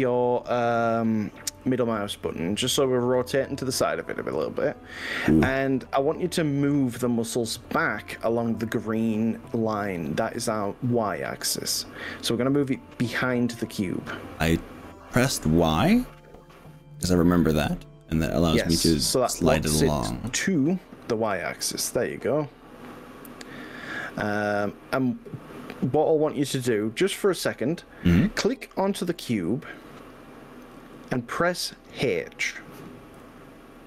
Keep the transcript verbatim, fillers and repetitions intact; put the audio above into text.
your um, middle mouse button, just so we're rotating to the side of it a little bit. Ooh. And I want you to move the muscles back along the green line. That is our y-axis. So we're going to move it behind the cube. I pressed Y, because I remember that, and that allows yes, me to so that slide it along. It to the y-axis. There you go. Um, and what I want you to do, just for a second, mm-hmm. click onto the cube and press H.